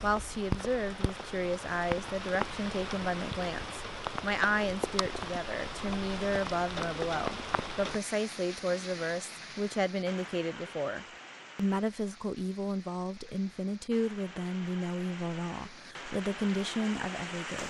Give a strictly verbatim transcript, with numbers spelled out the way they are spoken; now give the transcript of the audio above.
whilst he observed with curious eyes the direction taken by my glance. My eye and spirit together turned neither above nor below, but precisely towards the verse which had been indicated before. The metaphysical evil involved in finitude would then be no evil at all, with the condition of every good.